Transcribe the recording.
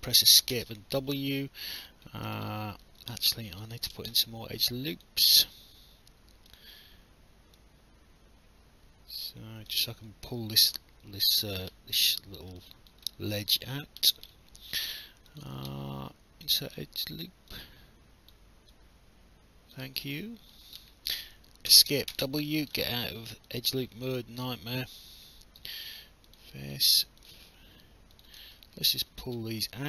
press escape and W. Actually, I need to put in some more edge loops, so just so I can pull this little ledge out. Insert edge loop. Thank you. Escape W. Get out of edge loop mode. Nightmare. Face. Let's just pull these out.